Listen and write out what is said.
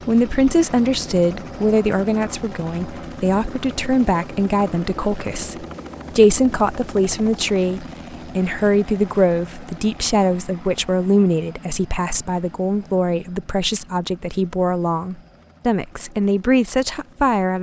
When the princes understood whither the Argonauts were going, they offered to turn back and guide them to Colchis. Jason caught the fleece from the tree and hurried through the grove, the deep shadows of which were illuminated as he passed by the golden glory of the precious object that he bore along. Stomachs, and they breathed such hot fire out